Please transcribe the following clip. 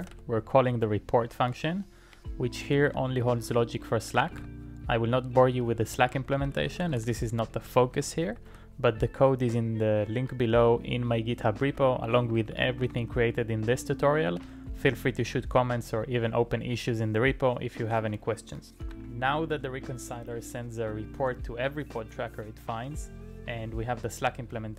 we're calling the report function, which here only holds logic for Slack. I will not bore you with the Slack implementation as this is not the focus here, but the code is in the link below in my GitHub repo, along with everything created in this tutorial. Feel free to shoot comments or even open issues in the repo if you have any questions. Now that the reconciler sends a report to every pod tracker it finds, and we have the Slack implementation